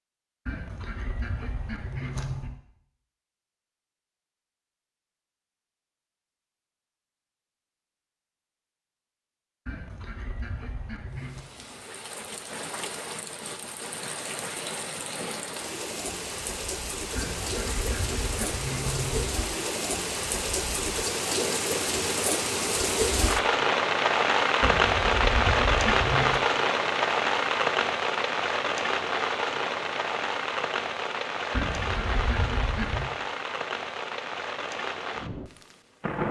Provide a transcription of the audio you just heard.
(no speech)